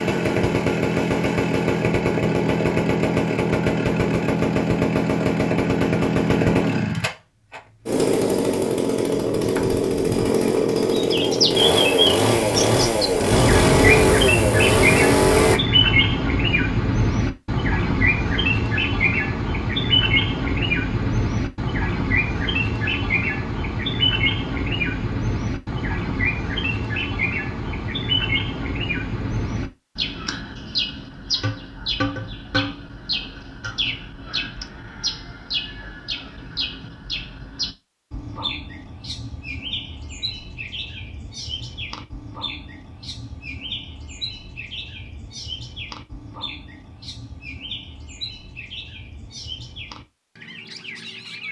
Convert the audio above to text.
(no speech)